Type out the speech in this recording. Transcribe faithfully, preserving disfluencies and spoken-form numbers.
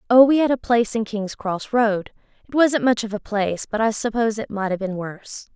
Oh, we had a place in King's Cross Road. It wasn't much of a place, but I suppose it might have been worse.